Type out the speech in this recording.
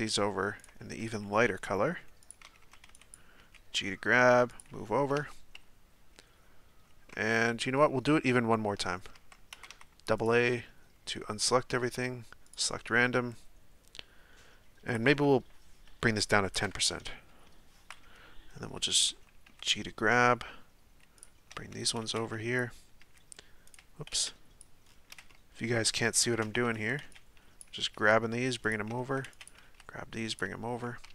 these over in the even lighter color. G to grab, move over. And you know what? We'll do it even one more time. Double A to unselect everything, select random, and maybe we'll bring this down to 10%. And then we'll just G to grab, bring these ones over here. Oops. If you guys can't see what I'm doing here, just grabbing these, bringing them over, grab these, bring them over.